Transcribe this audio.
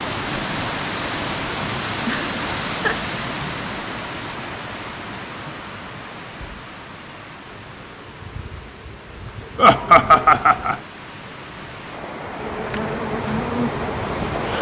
(no speech)